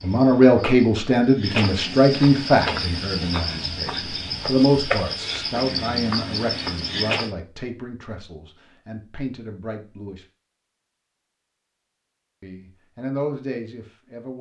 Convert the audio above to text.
The monorail cable standard became a striking fact in urban landscape. For the most part, stout iron erections, rather like tapering trestles, and painted a bright bluish. And in those days, if ever